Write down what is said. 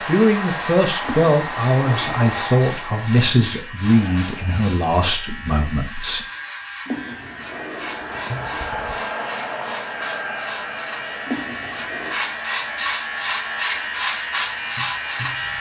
During the first 12 hours I thought of Mrs. Reed in her last moments.